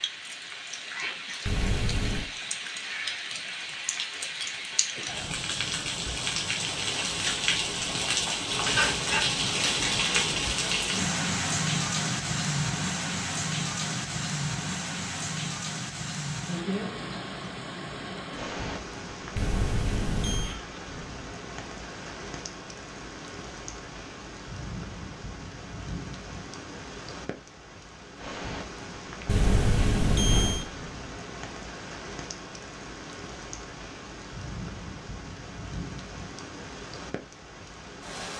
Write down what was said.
(no speech)